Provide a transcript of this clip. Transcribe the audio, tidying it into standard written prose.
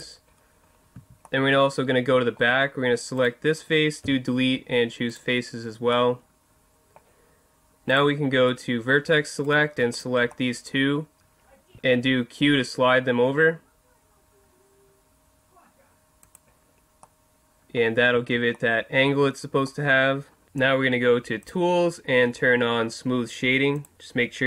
Then we're also going to go to the back. We're going to select this face, do delete, and choose faces as well. Now we can go to vertex select and select these two and do Q to slide them over. And that'll give it that angle it's supposed to have. Now we're going to go to tools and turn on smooth shading. Just make sure